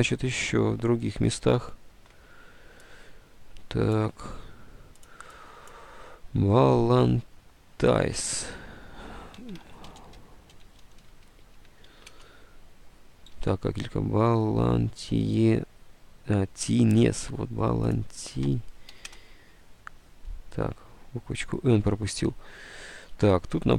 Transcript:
Значит, еще в других местах. Так. Валантайс. Так, как только Валантие... Тинес. Вот Валанти. Так, буквочку Н пропустил. Так, тут